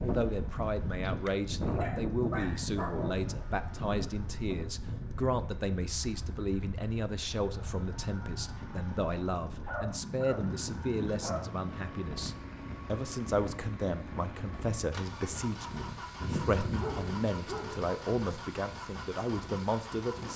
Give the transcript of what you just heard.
Although their pride may outrage thee, they will be, sooner or later, baptized in tears. Grant that they may cease to believe in any other shelter from the tempest than thy love, and spare them the severe lessons of unhappiness. Ever since I was condemned, my confessor has besieged me, threatened and menaced until I almost began to think that I was the monster that he